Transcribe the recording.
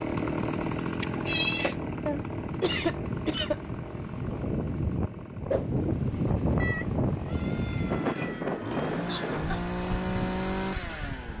(no speech)